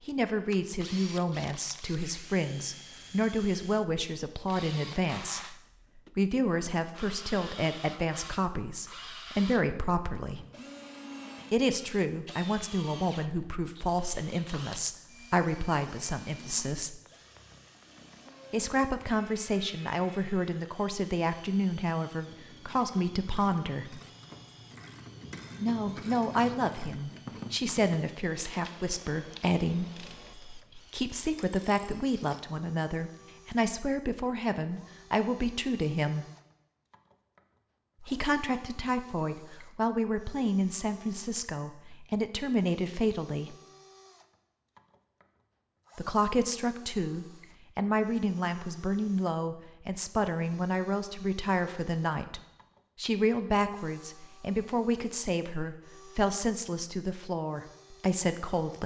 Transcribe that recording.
He never reads his new romance to his friends, nor do his well-wishers applaud in advance. Reviewers have first tilt at advance copies, and very properly. "It is true, I once knew a woman who proved false and infamous," I replied with some emphasis. A scrap of conversation I overheard in the course of the afternoon, however, caused me to ponder. No, I love him," she said in a fierce half-whisper, adding, "Keep secret the fact that we loved one another, and I swear before Heaven I will be true to him. He contracted typhoid while we were playing in San Francisco, and it terminated fatally." The clock had struck 2, and my reading lamp was burning low and sputtering when I rose to retire for the night. She reeled backwards, and before we could save her, fell senseless to the floor. I said coldly,